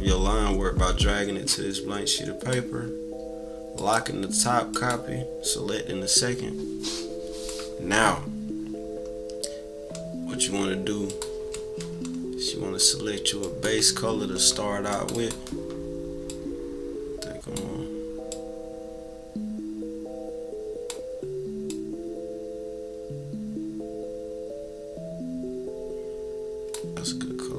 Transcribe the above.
your line work by dragging it to this blank sheet of paper, locking the top copy, selecting the second. Now, what you want to do is you want to select you a base color to start out with. I think I'm on. That's a good color.